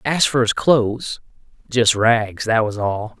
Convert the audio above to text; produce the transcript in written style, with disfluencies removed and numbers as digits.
As for his clothes, just rags, that was all.